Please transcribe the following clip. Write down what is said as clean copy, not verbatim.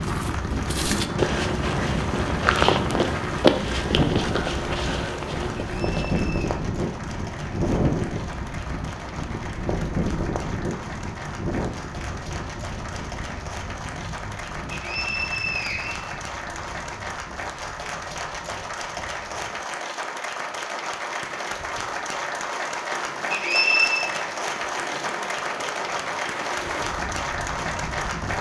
(no speech)